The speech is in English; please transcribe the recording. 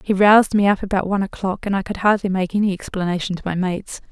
He roused me up about 1 o'clock, and I could hardly make any explanation to my mates.